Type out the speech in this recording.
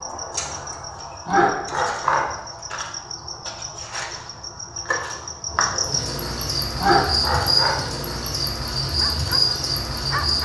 (no speech)